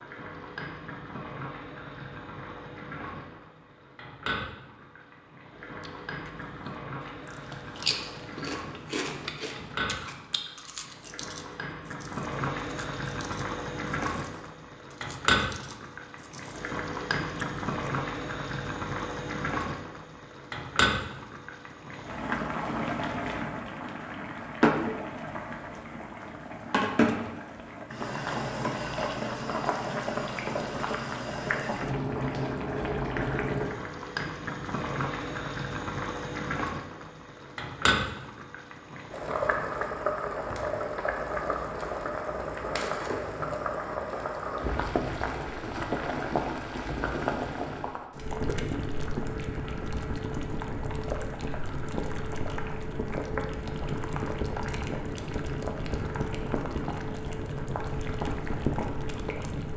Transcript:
(no speech)